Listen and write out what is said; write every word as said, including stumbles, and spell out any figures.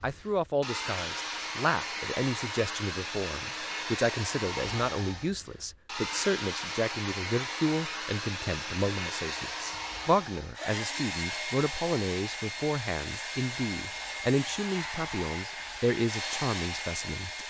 I threw off all disguise, laughed at any suggestion of reform, which I considered as not only useless, but certain of subjecting me to ridicule and contempt among my associates. Wagner, as a student, wrote a polonaise for four hands in D, and in Schumann's Papillons there is a charming specimen.